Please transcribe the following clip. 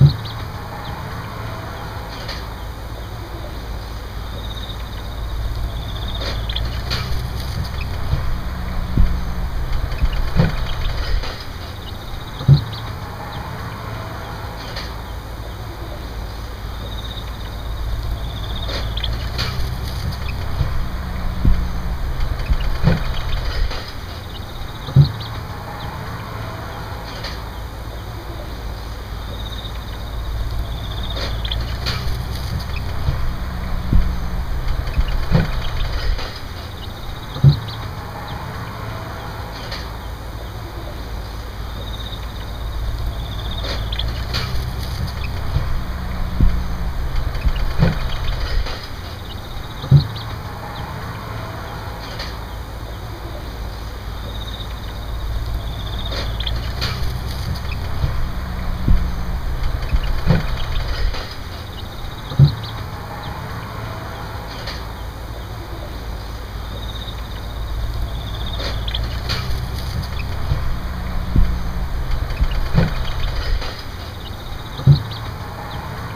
(no speech)